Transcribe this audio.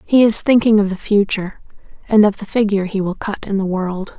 He is thinking of the future and of the figure he will cut in the world.